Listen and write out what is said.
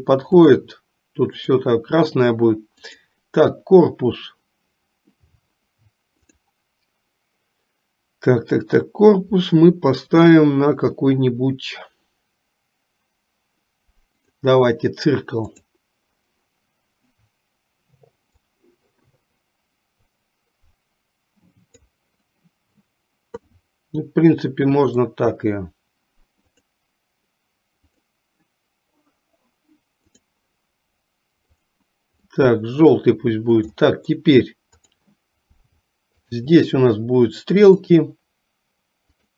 подходит. Тут все так красное будет. Так, корпус. Так, корпус мы поставим на какой-нибудь... Давайте циркл. Ну, в принципе, можно так и... Так, желтый пусть будет. Так, теперь здесь у нас будут стрелки.